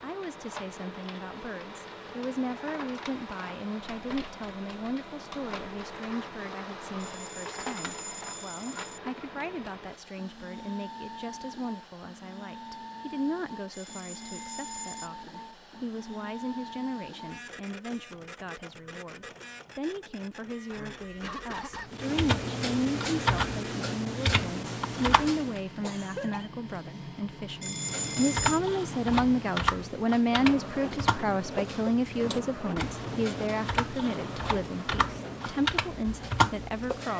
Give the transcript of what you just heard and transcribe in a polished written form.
I was to say something about birds. There was never a week went by in which I didn't tell them a wonderful story of a strange bird I had seen for the first time. Well, I could write about that strange bird and make it just as wonderful as I liked. He did not go so far as to accept that offer. He was wise in his generation, and eventually got his reward. Then he came for his year of waiting with us, during which he amused himself by teaching the woodland, smoothing the way for my mathematical brother, and fishing. It is commonly said among the Gauchos that when a man has proved his prowess by killing a few of his opponents, he is thereafter permitted to live in peace. Contemptible insect that ever crawled